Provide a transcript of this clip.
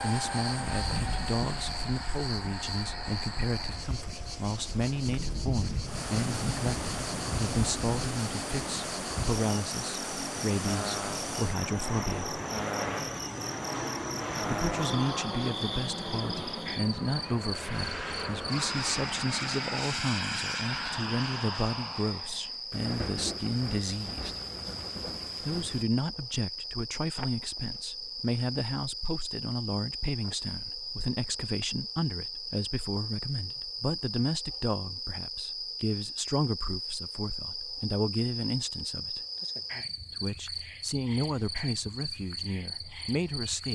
In this manner I have kept dogs from the polar regions in comparative comfort, whilst many native-born and neglected have been scalded into fits, paralysis, rabies, or hydrophobia. The butcher's meat should be of the best quality, and not overfed, as greasy substances of all kinds are apt to render the body gross and the skin diseased. Those who do not object to a trifling expense may have the house posted on a large paving stone, with an excavation under it, as before recommended. But the domestic dog, perhaps, gives stronger proofs of forethought, and I will give an instance of it, to which, seeing no other place of refuge near, made her escape